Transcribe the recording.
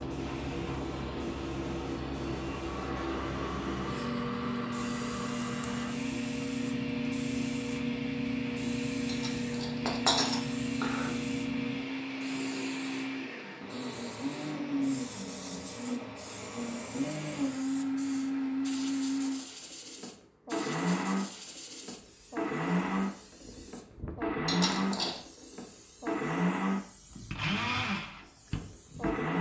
(no speech)